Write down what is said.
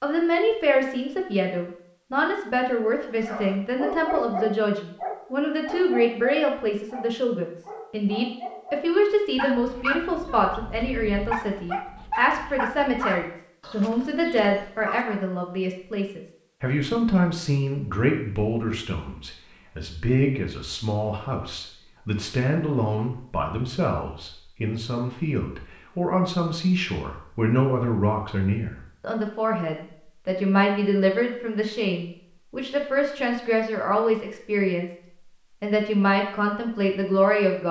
Of the many fair scenes of Yedo, none is better worth visiting than the temple of Zôjôji, one of the two great burial places of the Shoguns. Indeed, if you wish to see the most beautiful spots of any Oriental city, ask for the cemeteries. The homes of the dead are ever the loveliest places. Have you sometimes seen great boulder stones, as big as a small house, that stand alone by themselves in some field, or on some seashore, where no other rocks are near? On the forehead, that you might be delivered from the shame which the first transgressor always experienced, and that you might contemplate the glory of God.